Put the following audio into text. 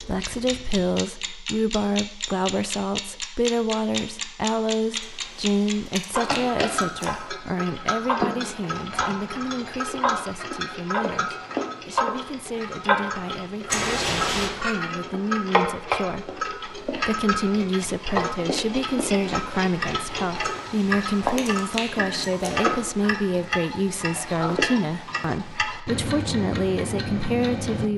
laxative pills, rhubarb, Glauber salts, bitter waters, aloes, gin, etc., etc. are in everybody's hands and become an increasing necessity for millions. It should be considered a duty by every physician to be acquainted with the new means of cure. The continued use of purgatives should be considered a crime against health. The American proceedings likewise show that apis may be of great use in scarlatina, which fortunately is a comparatively